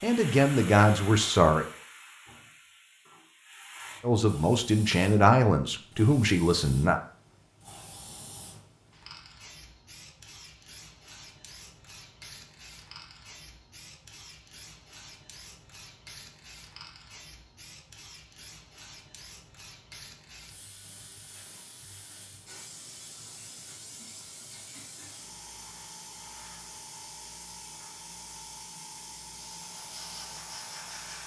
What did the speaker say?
And again the gods were sorry. Tales of most enchanted islands, to whom she listened not.